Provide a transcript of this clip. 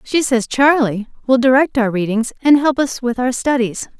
She says Charlie will direct our readings and help us with our studies.